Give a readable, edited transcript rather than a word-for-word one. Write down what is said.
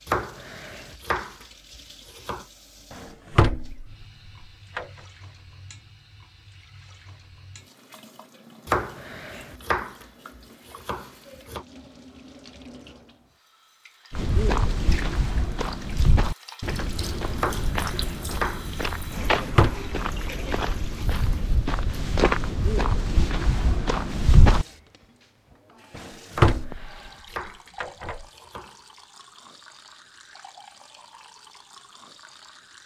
(no speech)